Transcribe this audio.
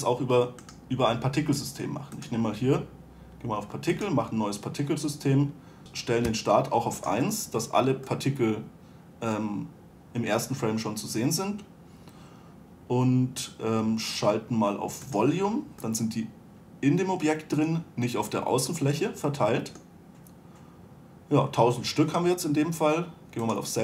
auch über ein Partikelsystem machen. Ich nehme mal hier, gehe mal auf Partikel, mache ein neues Partikelsystem, stelle den Start auch auf 1, dass alle Partikel im ersten Frame schon zu sehen sind und schalten mal auf Volume, dann sind die in dem Objekt drin, nicht auf der Außenfläche verteilt. Ja, 1000 Stück haben wir jetzt in dem Fall. Gehen wir mal auf Set.